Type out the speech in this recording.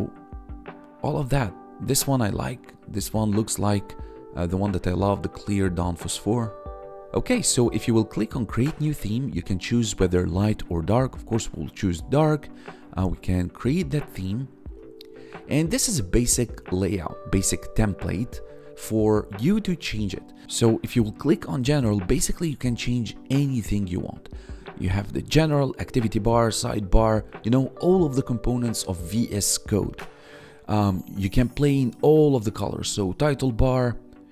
all of that. This one I like. This one looks like the one that I love, the clear Dawn Phosphor. Okay, so if you will click on create new theme, you can choose whether light or dark. Of course, we'll choose dark. We can create that theme. And this is a basic layout, basic template for you to change it. So if you will click on general, basically you can change anything you want. You have the general, activity bar, sidebar, you know, all of the components of VS Code. You can play in all of the colors, so title bar,